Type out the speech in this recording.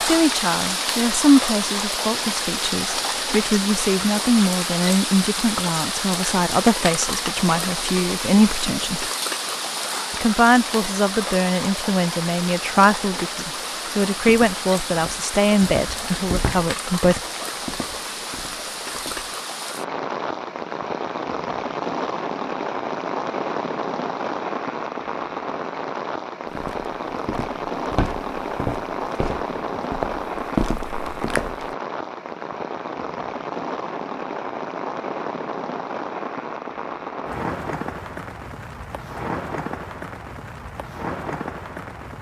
Silly child, there are some cases of faultless features which would receive nothing more than an indifferent glance, while beside other faces which might have few, if any, pretension. The combined forces of the burn and influenza made me a trifle dicky, so a decree went forth that I was to stay in bed until recovered from both.